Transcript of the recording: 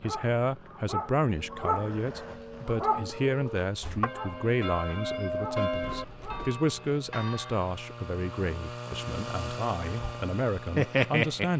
His hair has a brownish color yet, but is here and there streaked with grey lines over the temples. His whiskers and moustache are very grey. Englishman and I, an American, understand